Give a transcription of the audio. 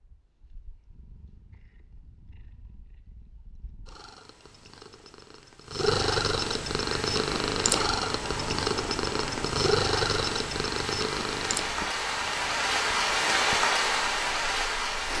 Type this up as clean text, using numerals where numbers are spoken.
(no speech)